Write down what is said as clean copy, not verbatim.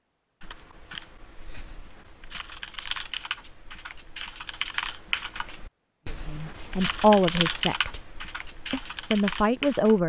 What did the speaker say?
And all of his sect. When the fight was over,